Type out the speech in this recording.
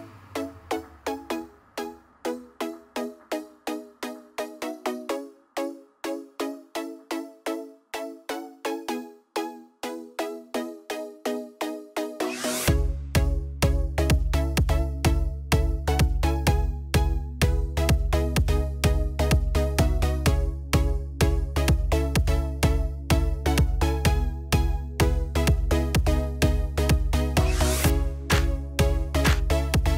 (no speech)